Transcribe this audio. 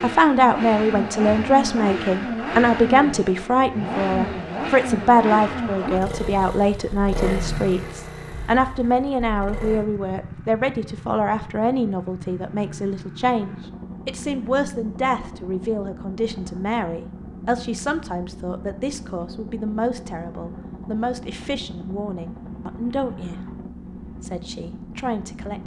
I found out Mary went to learn dressmaking, and I began to be frightened for her, for it's a bad life for a girl to be out late at night in the streets. And after many an hour of weary work, they're ready to follow after any novelty that makes a little change. It seemed worse than death to reveal her condition to Mary, else she sometimes thought that this course would be the most terrible, the most efficient warning. "Don't you?" said she, trying to collect